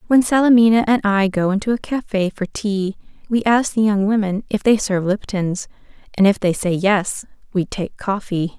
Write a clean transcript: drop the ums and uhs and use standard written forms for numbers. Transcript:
When Salamina and I go into a cafe for tea, we ask the young women if they serve Liptons, and if they say yes, we take coffee.